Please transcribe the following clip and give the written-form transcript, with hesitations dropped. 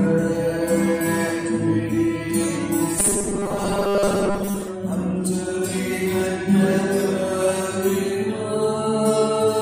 (no speech)